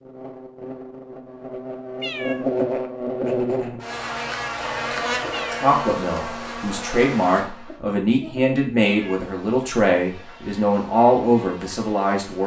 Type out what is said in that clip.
Aqua Mill, whose trademark of a neat-handed maid with her little tray is known all over the civilized world.